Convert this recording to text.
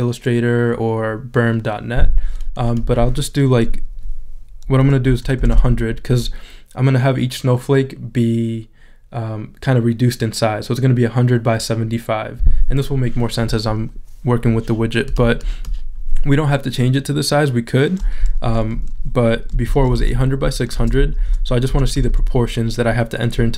Illustrator or berm.net, but I'll just do like, what I'm going to do is type in 100, because I'm going to have each snowflake be kind of reduced in size. So it's going to be 100 by 75, and this will make more sense as I'm working with the widget, but we don't have to change it to the size. We could, but before it was 800 by 600, so I just want to see the proportions that I have to enter into